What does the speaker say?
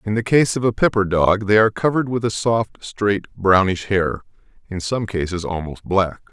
In the case of a pepper dog, they are covered with a soft, straight, brownish hair, in some cases almost black.